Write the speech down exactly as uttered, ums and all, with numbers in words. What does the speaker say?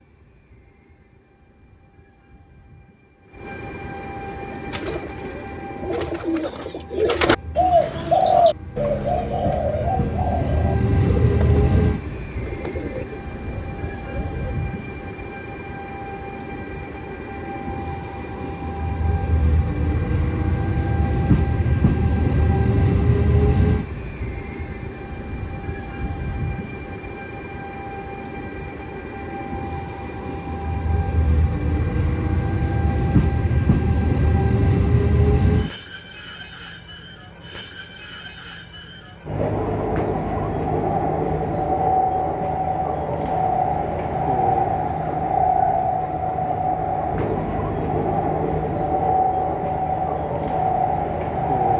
Hmm.